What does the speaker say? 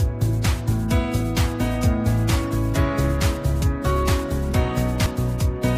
(no speech)